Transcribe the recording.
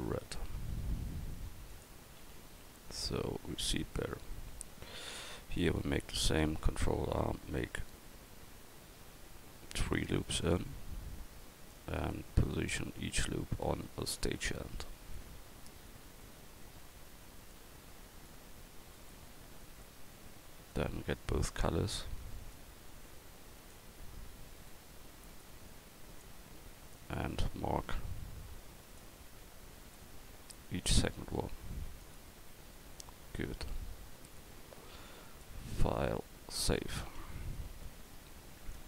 red. So we see it better. Here we make the same control arm, make 3 loops in, and position each loop on a stage end. Then get both colors. And mark each second one. Good. File, save.